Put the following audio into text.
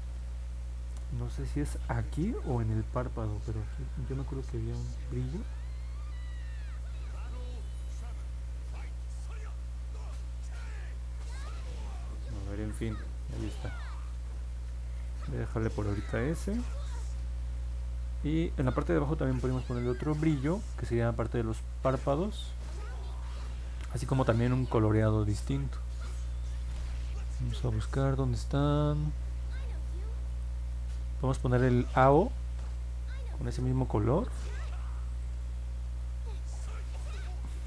No sé si es aquí o en el párpado, pero yo me acuerdo que había un brillo. A ver, en fin, ahí está. Voy a dejarle por ahorita ese. Y en la parte de abajo también podemos ponerle otro brillo, que sería la parte de los párpados. Así como también un coloreado distinto. Vamos a buscar dónde están. Vamos a poner el AO con ese mismo color.